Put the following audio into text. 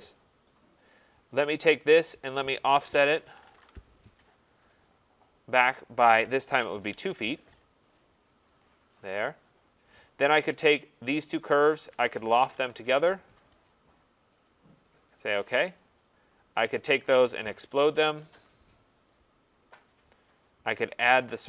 Let me take this and let me offset it back by, this time it would be 2 feet. There. Then I could take these two curves, I could loft them together. Say OK. I could take those and explode them. I could add the